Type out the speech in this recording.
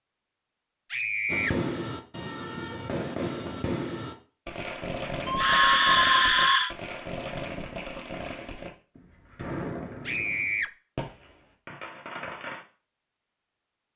(no speech)